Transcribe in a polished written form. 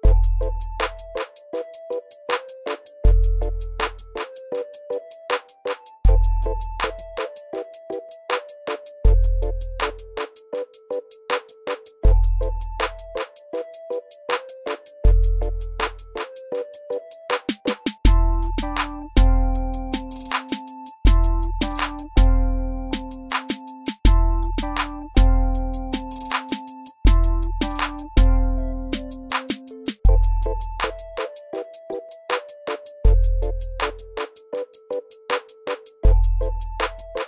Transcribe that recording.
(no speech)